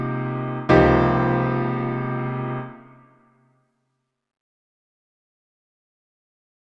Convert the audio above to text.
(no speech)